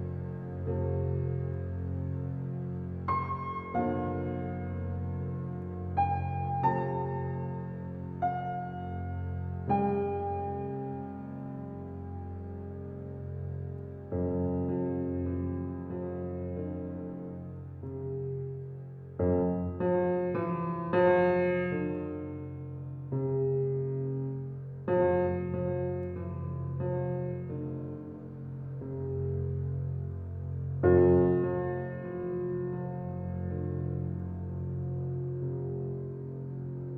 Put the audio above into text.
(no speech)